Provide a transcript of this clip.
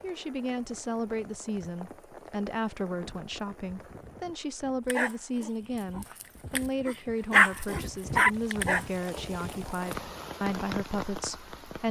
Here she began to celebrate the season, and afterwards went shopping. Then she celebrated the season again, and later carried home her purchases to the miserable garret she occupied, lined by her puppets.